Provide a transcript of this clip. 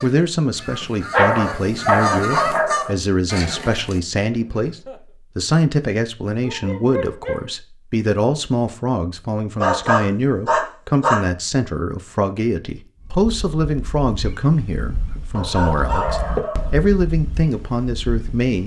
Were there some especially foggy place near Europe, as there is an especially sandy place? The scientific explanation would, of course, be that all small frogs falling from the sky in Europe come from that center of frogeity. Hosts of living frogs have come here from somewhere else. Every living thing upon this earth may,